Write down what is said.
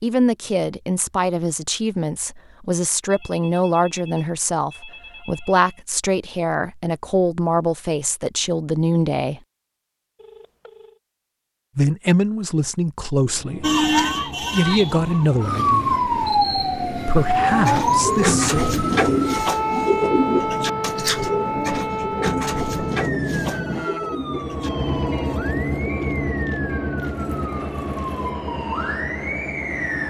Even the kid, in spite of his achievements, was a stripling no larger than herself, with black, straight hair and a cold marble face that chilled the noonday. Van Emmen was listening closely, yet he had got another idea. Perhaps this...